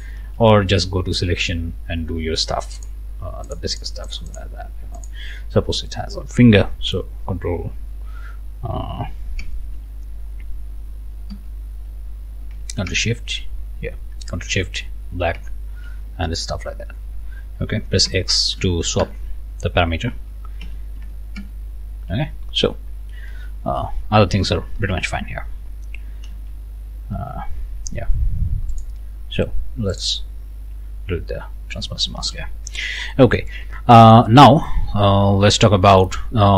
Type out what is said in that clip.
or just go to selection and do your stuff, the basic stuff, something like that. Suppose it has a finger, so control shift, control shift black, and stuff like that. Okay, press X to swap the parameter. Okay, so other things are pretty much fine here. So let's do the transparency mask here. Okay, now let's talk about